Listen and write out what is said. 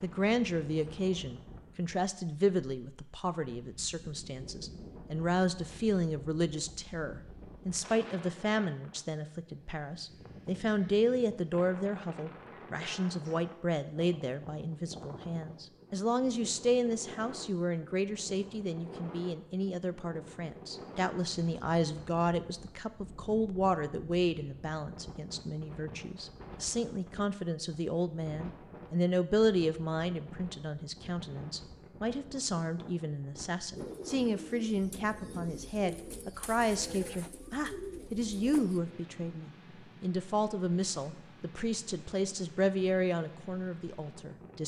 The grandeur of the occasion contrasted vividly with the poverty of its circumstances and roused a feeling of religious terror. In spite of the famine which then afflicted Paris, they found daily at the door of their hovel rations of white bread laid there by invisible hands. As long as you stay in this house, you are in greater safety than you can be in any other part of France. Doubtless in the eyes of God it was the cup of cold water that weighed in the balance against many virtues. The saintly confidence of the old man, and the nobility of mind imprinted on his countenance, might have disarmed even an assassin. Seeing a Phrygian cap upon his head, a cry escaped her. "Ah, it is you who have betrayed me." In default of a missal, the priest had placed his breviary on a corner of the altar,